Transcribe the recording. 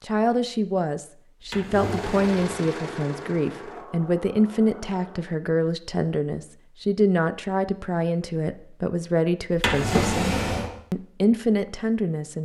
Child as she was, she felt the poignancy of her friend's grief, and with the infinite tact of her girlish tenderness, she did not try to pry into it, but was ready to have been herself. Infinite tenderness